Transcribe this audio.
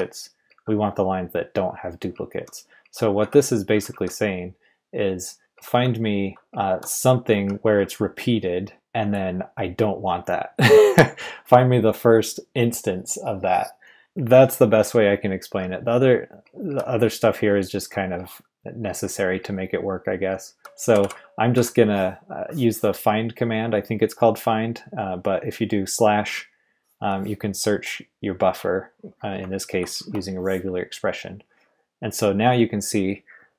we want the lines that don't have duplicates. So what this is basically saying is find me something where it's repeated, and then I don't want that. Find me the first instance of that. That's the best way I can explain it. The other stuff here is just kind of necessary to make it work, I guess. So I'm just gonna use the find command. I think it's called find, but if you do /, you can search your buffer, in this case using a regular expression. And so now you can see